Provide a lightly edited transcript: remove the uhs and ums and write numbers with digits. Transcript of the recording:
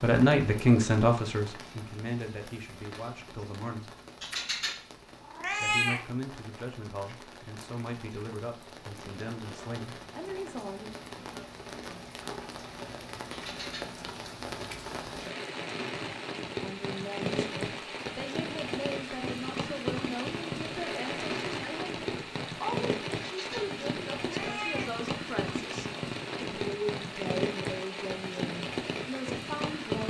But at night the king sent officers and commanded that he should be watched till the morning, that he might come into the judgment hall, and so might be delivered up and condemned and slain.